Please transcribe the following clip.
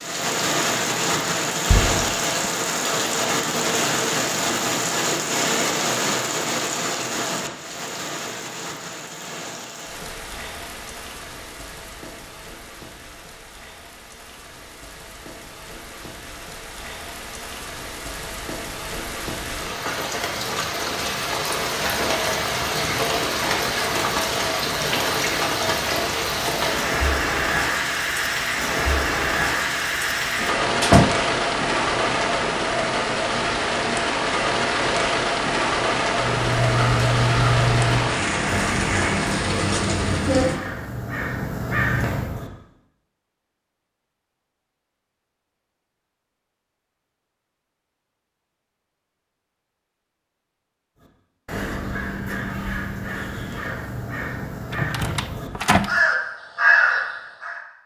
(no speech)